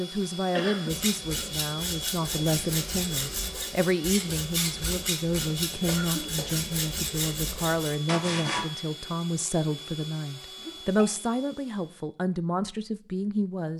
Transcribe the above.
whose violin was useless now, was not the less in attendance. Every evening when his work was over, he came knocking gently at the door of the parlor and never left until Tom was settled for the night. The most silently helpful, undemonstrative being he was,